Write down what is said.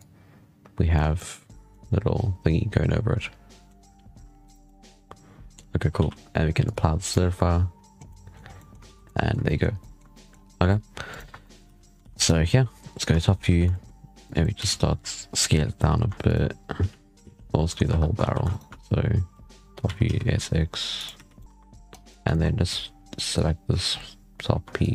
we have little thingy going over it. Okay, cool. And we can apply the solidifier. And there you go. Okay. So yeah, let's go top view. Maybe just start scale it down a bit. Let's do the whole barrel. So top view SX. And then just select this top piece.